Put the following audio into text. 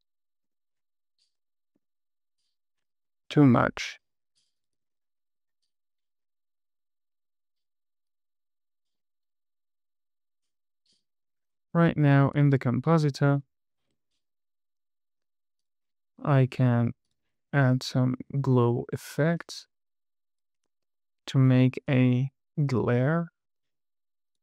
Too much. Right now in the compositor, I can add some glow effects to make a glare